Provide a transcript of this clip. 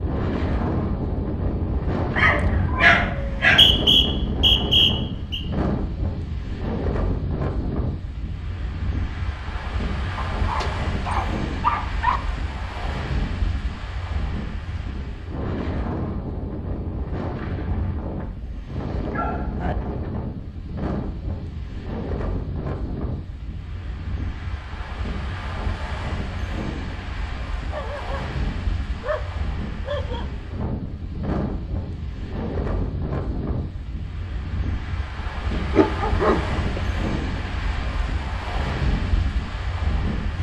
(no speech)